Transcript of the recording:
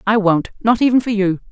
I won't, not even for you.